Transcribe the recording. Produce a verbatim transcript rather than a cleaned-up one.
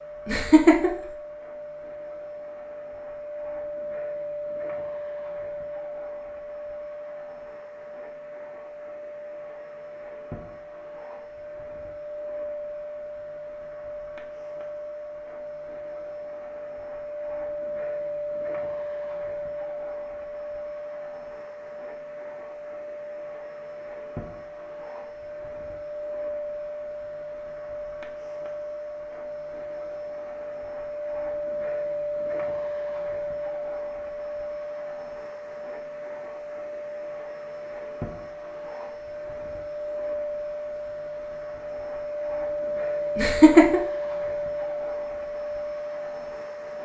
(no speech)